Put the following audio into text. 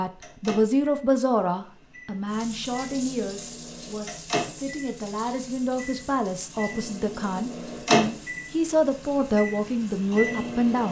The Wazir of Basora, a man short in years, was sitting at the lattice window of his palace opposite the Khan, and he saw the porter walking the mule up and down.